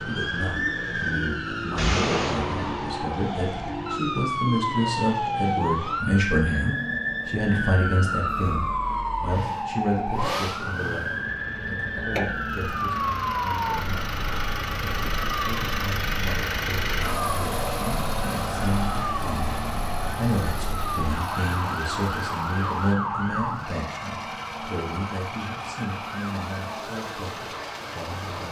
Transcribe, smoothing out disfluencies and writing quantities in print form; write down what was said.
Now, my mother discovered that she was the mistress of Edward Ashburnham. She had to fight against that feeling. Well, she read the postscript in the letter. The surface and made the man catch him, told me that he had seen it in the